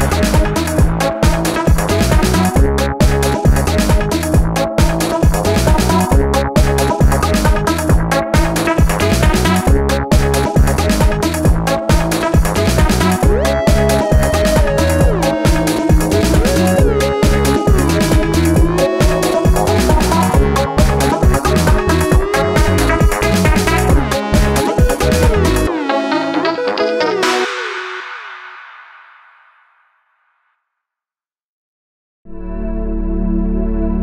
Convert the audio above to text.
(no speech)